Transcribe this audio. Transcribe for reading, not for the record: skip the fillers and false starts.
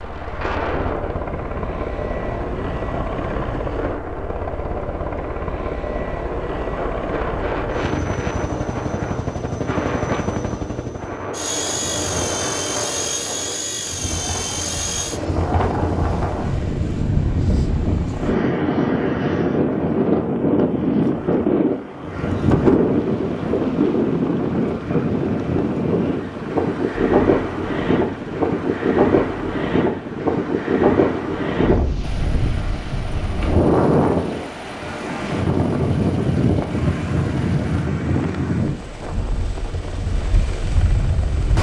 (no speech)